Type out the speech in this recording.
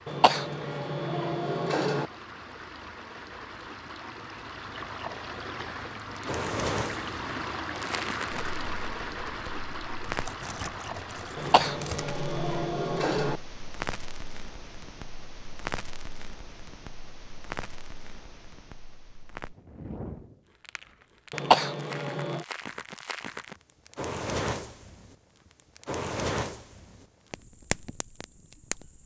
(no speech)